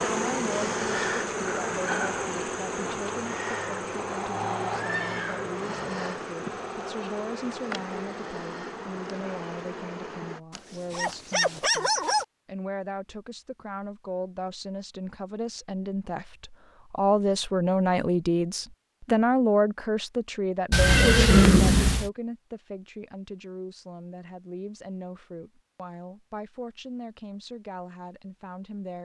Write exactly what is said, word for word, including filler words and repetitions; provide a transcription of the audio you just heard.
Around it is the that they have faith that the children of the country unto Jerusalem that lives in their faith. But Sir Boris and Sir Lionel departed, and within a while they came to Camelot, where was King Arthur. And where thou tookest the crown of gold, thou sinnest in covetous and in theft. All this were no knightly deeds. Then our Lord cursed the tree that bare no fruit, that betokeneth the fig tree unto Jerusalem, that had leaves and no fruit. While by fortune there came Sir Galahad, and found him there